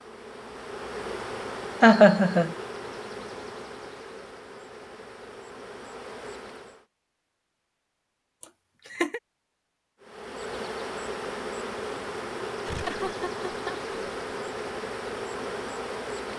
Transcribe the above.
(no speech)